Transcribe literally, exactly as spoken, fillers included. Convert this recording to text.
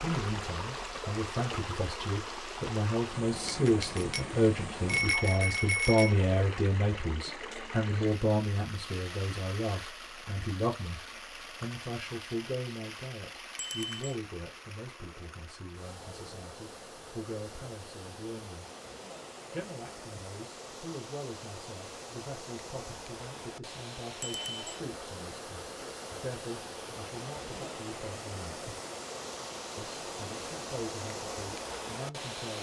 In the meantime, I will frankly confess to you that my health most seriously and urgently requires the balmy air of dear Naples, and the more balmy atmosphere of those I love, and who love me, and that I shall forego my diet, even more regret than most people I see around in society, forego a palace or a greenery. General Acton knows, who as well as myself, the vessel is proper to prevent the disembarkation of troops on this coast. Therefore, I shall not particularly go on that. But, and except those who have the truth, none can tell